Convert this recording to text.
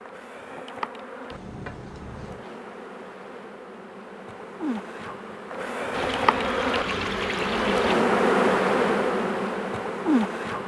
(no speech)